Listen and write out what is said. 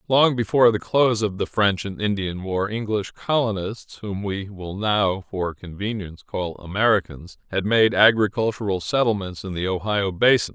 Long before the close of the French and Indian War, English colonists, whom we will now, for convenience, call Americans, had made agricultural settlements in the Ohio Basin.